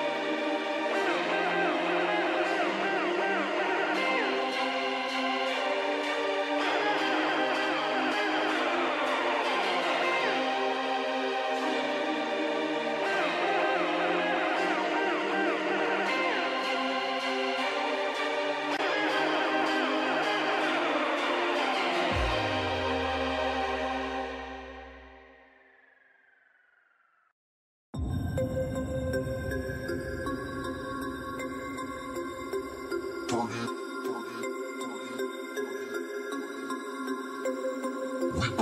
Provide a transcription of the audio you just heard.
(no speech)